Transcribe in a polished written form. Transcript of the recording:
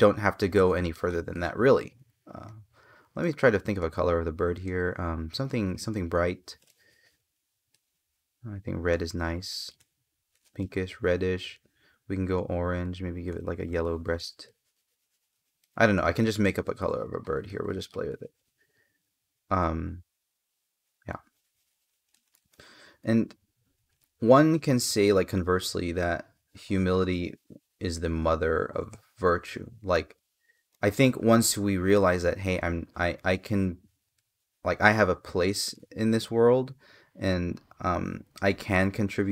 don't have to go any further than that, really. Let me try to think of a color of the bird here. Something bright. I think red is nice. Pinkish, reddish. We can go orange, maybe give it like a yellow breast. I don't know. I can just make up a color of a bird here. We'll just play with it. Yeah. And one can say, like, conversely, that humility is the mother of virtue. Like, I think once we realize that, hey, I can, like, I have a place in this world, and I can contribute